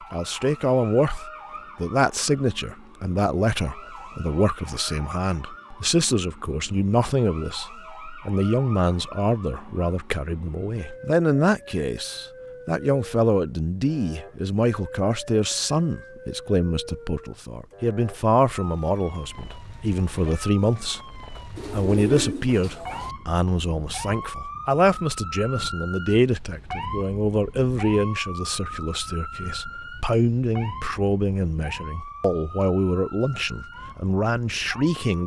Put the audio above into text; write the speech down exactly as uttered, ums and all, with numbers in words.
I'll stake all I'm worth that that signature and that letter are the work of the same hand. The sisters, of course, knew nothing of this, and the young man's ardour rather carried them away. Then in that case, that young fellow at Dundee is Michael Carstairs' son, exclaimed Mister Portlethorpe. He had been far from a model husband, even for the three months, and when he disappeared, Anne was almost thankful. I left Mister Jemison and the day detective going over every inch of the circular staircase, pounding, probing and measuring, all while we were at luncheon, and ran shrieking